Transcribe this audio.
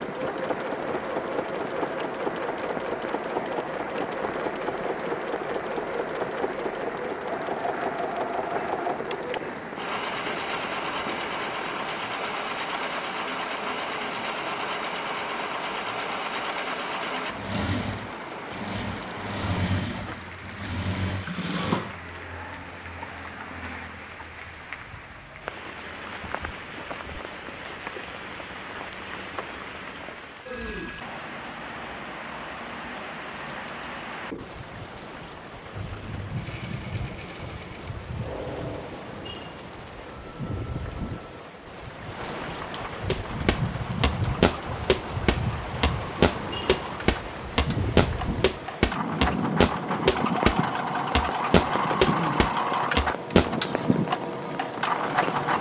(no speech)